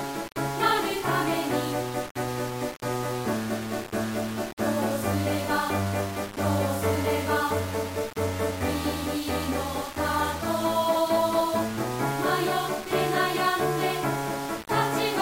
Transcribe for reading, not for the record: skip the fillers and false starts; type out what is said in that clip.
(no speech)